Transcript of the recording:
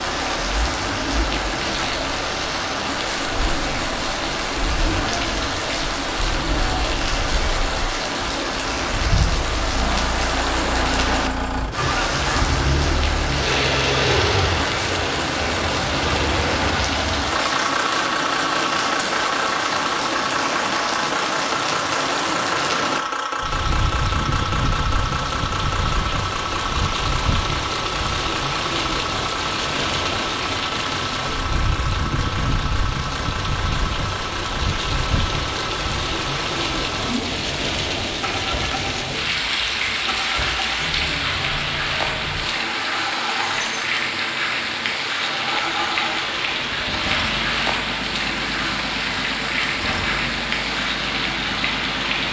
(no speech)